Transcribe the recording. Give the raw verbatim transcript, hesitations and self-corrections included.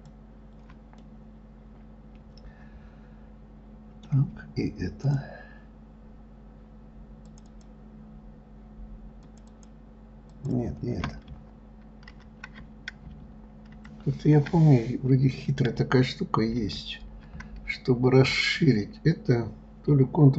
Так, и это. Нет, не это. Как-то я помню, вроде хитрая такая штука есть, чтобы расширить. Это то ли Ctrl